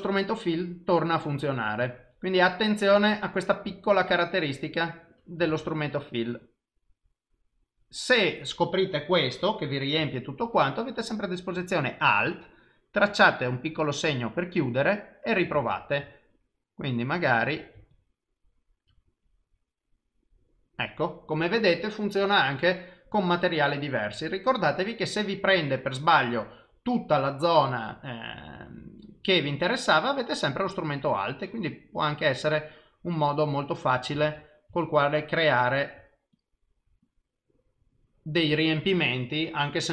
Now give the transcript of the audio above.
strumento fill torna a funzionare. Quindi attenzione a questa piccola caratteristica dello strumento fill. Se scoprite questo, che vi riempie tutto quanto, avete sempre a disposizione Alt, tracciate un piccolo segno per chiudere e riprovate. Quindi magari, ecco, come vedete funziona anche con materiali diversi. Ricordatevi che se vi prende per sbaglio tutta la zona che vi interessava, avete sempre lo strumento Alt, e quindi può anche essere un modo molto facile col quale creare dei riempimenti anche se